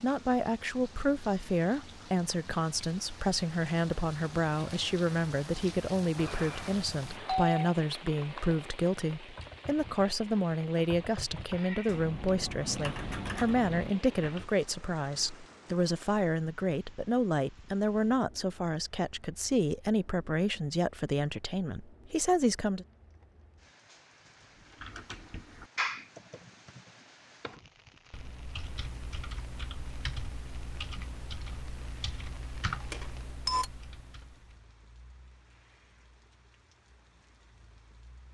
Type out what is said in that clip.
Not by actual proof, I fear, answered Constance, pressing her hand upon her brow as she remembered that he could only be proved innocent by another's being proved guilty. In the course of the morning Lady Augusta came into the room boisterously, her manner indicative of great surprise. There was a fire in the grate, but no light, and there were not, so far as Ketch could see, any preparations yet for the entertainment. "He says he's come to..."